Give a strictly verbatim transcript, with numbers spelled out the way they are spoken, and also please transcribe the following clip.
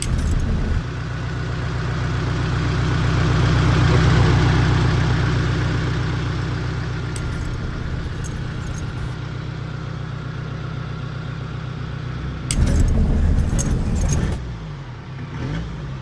(no speech)